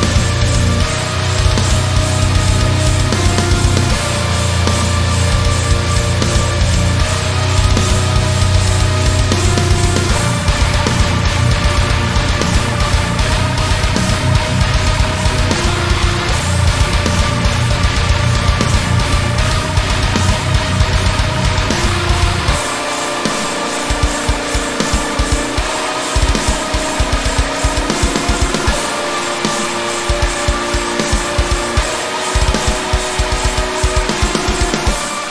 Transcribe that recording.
(no speech)